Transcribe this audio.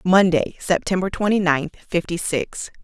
Monday, September 29th, 56.